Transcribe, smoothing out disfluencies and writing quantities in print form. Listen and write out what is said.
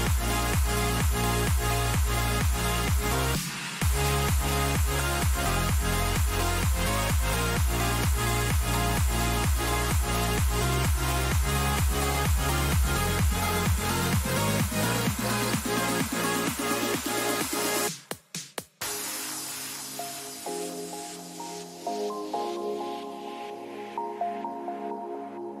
(no speech)